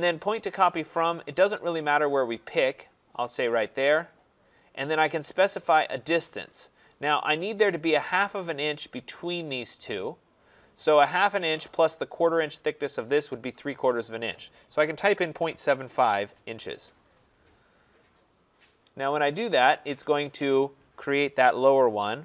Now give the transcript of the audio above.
then point to copy from. It doesn't really matter where we pick. I'll say right there. And then I can specify a distance. Now I need there to be 1/2 inch between these two. So 1/2 inch plus the 1/4 inch thickness of this would be 3/4 inch. So I can type in 0.75 inches. Now when I do that, it's going to create that lower one,